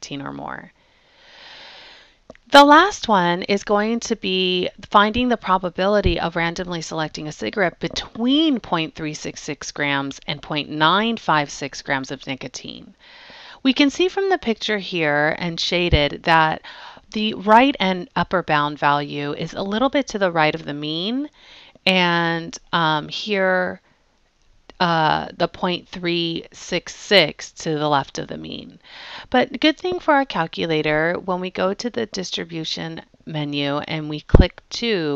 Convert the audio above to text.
or more. The last one is going to be finding the probability of randomly selecting a cigarette between 0.366 grams and 0.956 grams of nicotine. We can see from the picture here and shaded that the right and upper bound value is a little bit to the right of the mean, and here the 0.366 to the left of the mean. But good thing for our calculator, when we go to the distribution menu and we click 2,